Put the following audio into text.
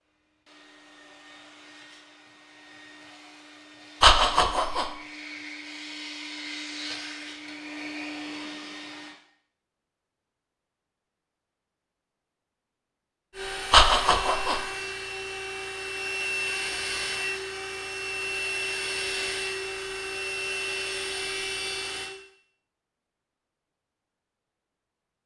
(no speech)